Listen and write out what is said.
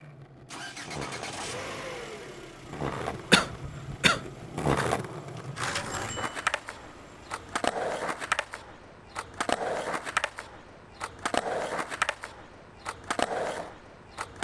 (no speech)